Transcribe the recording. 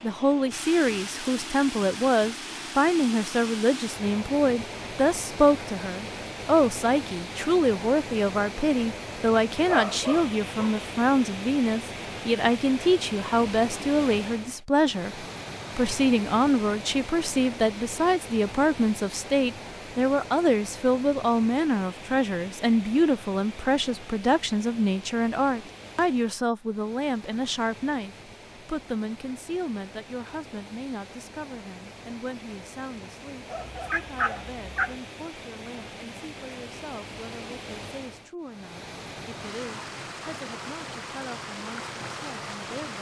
the holy Ceres, whose temple it was, finding her so religiously employed, thus spoke to her. O Psyche, truly worthy of our pity, though I cannot shield you from the frowns of Venus, yet I can teach you how best to allay her displeasure. Proceeding onward, she perceived that besides the apartments of state, there were others filled with all manner of treasures, and beautiful and precious productions of nature and art. Hide yourself with a lamp and a sharp knife. Put them in concealment that your husband may not discover them, and when he is sound asleep, slip out of bed, bring forth your lamp, and see for yourself whether what they say is true or not. If it is, hesitate not to cut off the monster's head and bear